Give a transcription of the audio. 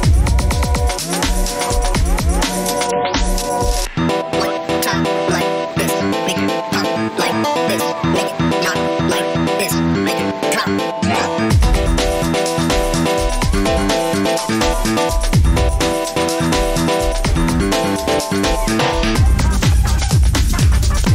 (no speech)